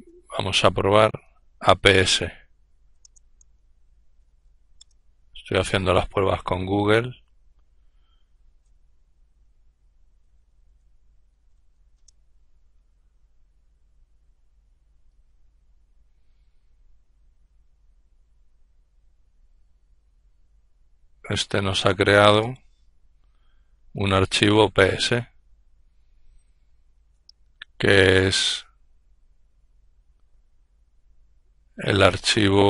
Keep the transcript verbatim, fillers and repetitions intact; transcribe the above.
Vamos a probar A P S. Estoy haciendo las pruebas con Google. Este nos ha creado un archivo P S que es el archivo